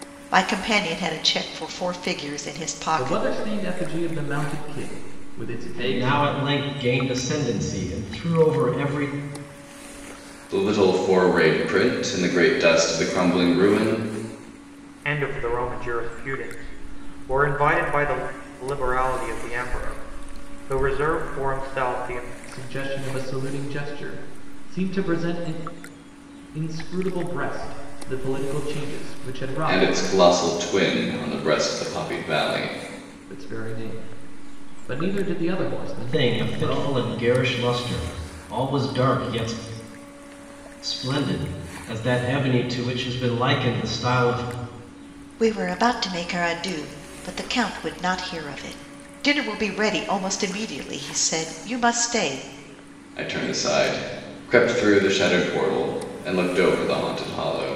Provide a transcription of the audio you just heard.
My companion had a check for 4 figures in his pocket. The weather-stained effigy of the mounted king, with its They now at length gained ascendancy and threw over every... The little 4-rayed print in the great dust of the crumbling ruin. And of the Roman jurisprudence were invited by the liberality of the emperor, who reserved for himself the suggestion of a saluting gesture, seemed to present an inscrutable breast to the political changes which had wrought. And its colossal twin on the breast of the poppied valley. Its very name. But neither did the other horsemen. Thing of fitful and garish luster. All was dark, yet splendid, as that ebony to which has been likened the style of... We were about to make our adieu, but the Count would not hear of it. Dinner will be ready almost immediately, he said. You must stay. I turned aside, crept through the shattered portal, and looked over the haunted hollow.